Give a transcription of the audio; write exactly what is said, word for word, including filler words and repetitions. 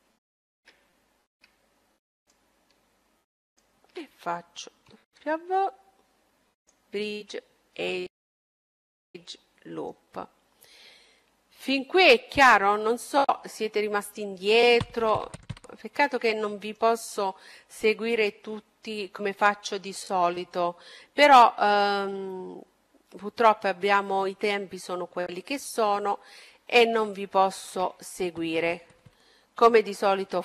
e faccio pivot, bridge, edge, loop. Fin qui è chiaro? Non so, siete rimasti indietro? Peccato che non vi posso seguire tutti come faccio di solito, però ehm, purtroppo abbiamo, i tempi sono quelli che sono e non vi posso seguire come di solito